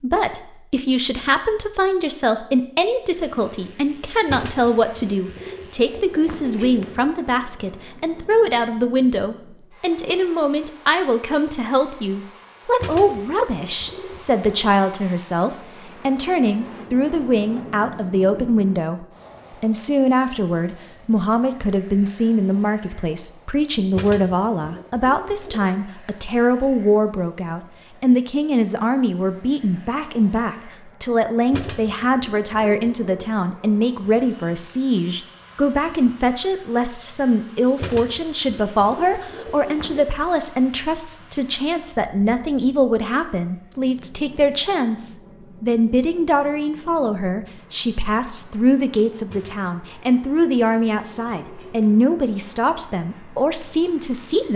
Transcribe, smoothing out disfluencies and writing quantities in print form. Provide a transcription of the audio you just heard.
But if you should happen to find yourself in any difficulty and cannot tell what to do, take the goose's wing from the basket and throw it out of the window. And in a moment I will come to help you." "What old rubbish!" said the child to herself, and turning, threw the wing out of the open window. And soon afterward, Muhammad could have been seen in the marketplace preaching the word of Allah. About this time, a terrible war broke out, and the king and his army were beaten back and back, till at length they had to retire into the town and make ready for a siege. Go back and fetch it, lest some ill fortune should befall her, or enter the palace and trust to chance that nothing evil would happen, leave to take their chance. Then bidding Dotterine follow her, she passed through the gates of the town and through the army outside, and nobody stopped them or seemed to see them.